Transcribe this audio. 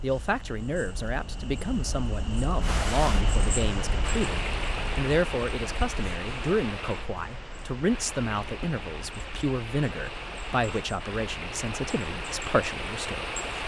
The olfactory nerves are apt to become somewhat numb long before the game is completed, and therefore it is customary, during the kokwai, to rinse the mouth at intervals with pure vinegar, by which operation sensitivity is partially restored.